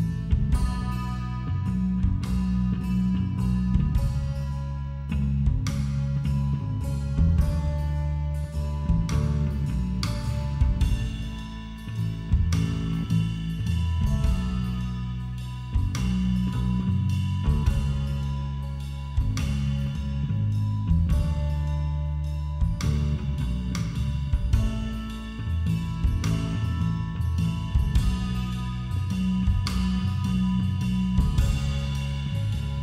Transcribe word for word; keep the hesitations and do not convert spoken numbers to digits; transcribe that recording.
(no speech)